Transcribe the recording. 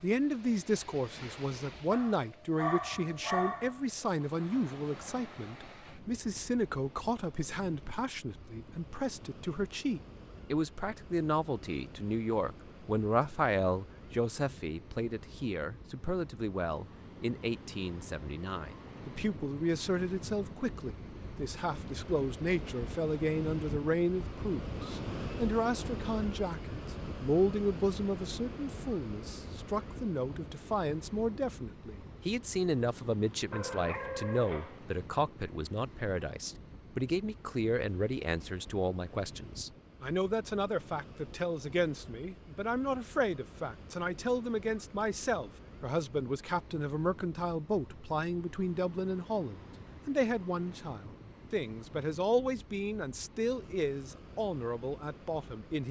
The end of these discourses was that one night during which she had shown every sign of unusual excitement, Mrs. Sinico caught up his hand passionately and pressed it to her cheek. It was practically a novelty to New York when Raphael Joseffy played it here superlatively well in 1879. The pupil reasserted itself quickly. This half-disclosed nature fell again under the reign of Prudence, and her astrakhan jacket, molding a bosom of a certain fullness, struck the note of defiance more definitely. He had seen enough of a midshipman's life to know that a cockpit was not paradise, but he gave me clear and ready answers to all my questions. I know that's another fact that tells against me, but I'm not afraid of facts, and I tell them against myself. Her husband was captain of a mercantile boat plying between Dublin and Holland, and they had one child. Things, but has always been and still is honourable at bottom in